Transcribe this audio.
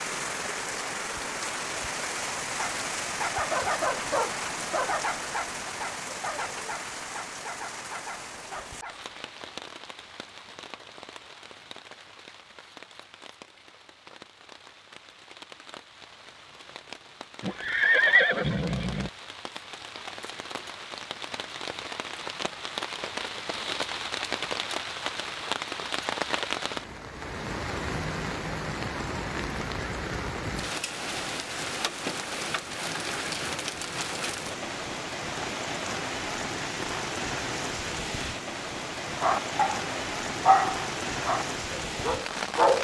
(no speech)